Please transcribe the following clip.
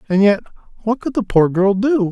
And yet, what could the poor girl do?